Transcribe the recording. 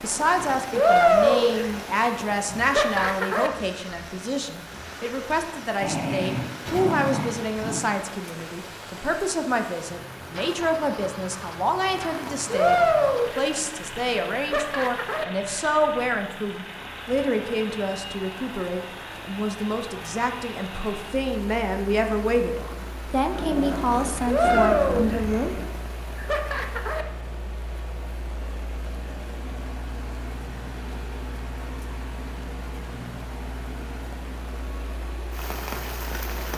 Besides asking for my name, address, nationality, vocation, and position, it requested that I state whom I was visiting in the science community, the purpose of my visit, the nature of my business, how long I intended to stay, the place to stay arranged for, and if so, where included. Later he came to us to recuperate and was the most exacting and profane man we ever waited on. Then came the hall sent for in the room.